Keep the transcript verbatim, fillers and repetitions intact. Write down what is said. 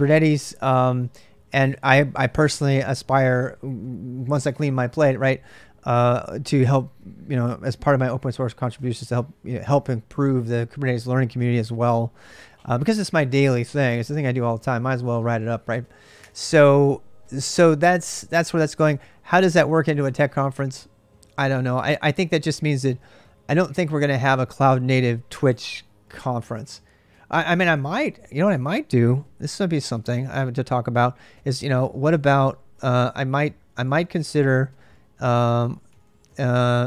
Kubernetes, um, and I, I personally aspire, once I clean my plate, right, uh, to help, you know, as part of my open source contributions, to help you know, help improve the Kubernetes learning community as well, uh, because it's my daily thing. It's the thing I do all the time. Might as well write it up, right? So, so that's that's where that's going. How does that work into a tech conference? I don't know. I, I think that just means that I don't think we're going to have a cloud native Twitch conference. I, I mean, I might, you know what I might do? This would be something I have to talk about is, you know, what about, uh, I might, I might consider, um, uh,